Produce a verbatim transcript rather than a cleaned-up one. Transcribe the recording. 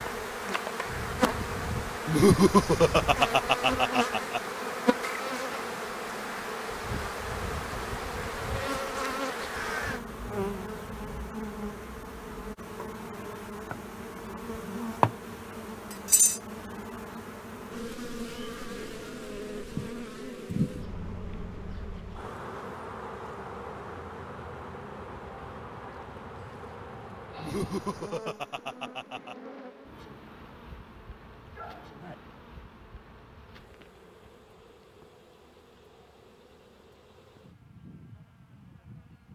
(no speech)